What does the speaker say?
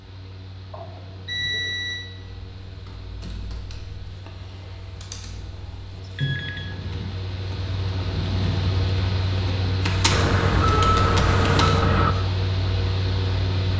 (no speech)